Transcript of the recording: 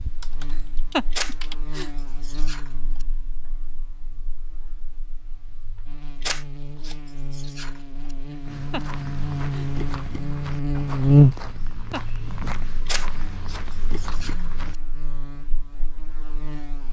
(no speech)